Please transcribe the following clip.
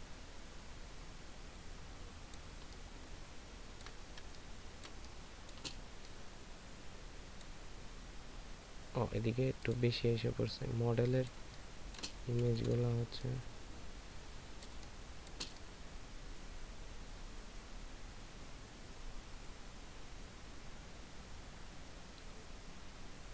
এদিকে একটু বেশি এসে পড়ছে মডেলের ইমেজগুলো হচ্ছে